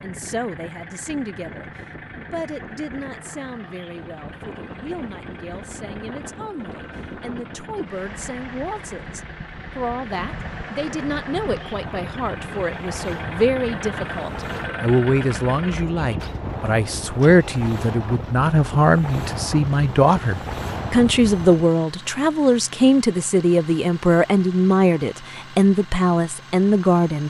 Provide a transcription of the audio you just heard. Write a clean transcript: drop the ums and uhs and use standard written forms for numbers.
and so they had to sing together. But it did not sound very well, for the real nightingale sang in its own way, and the toy bird sang waltzes. For all that, they did not know it quite by heart, for it was so very difficult. I will wait as long as you like, but I swear to you that it would not have harmed me to see my daughter. Countries of the world, travelers came to the city of the emperor and admired it, and the palace, and the garden,